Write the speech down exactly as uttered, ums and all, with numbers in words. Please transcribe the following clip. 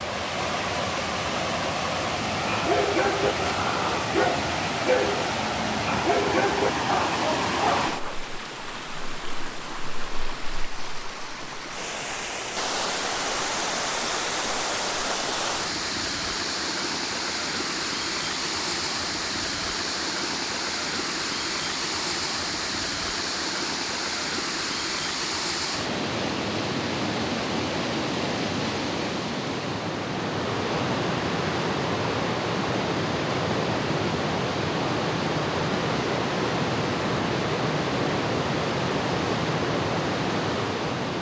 (no speech)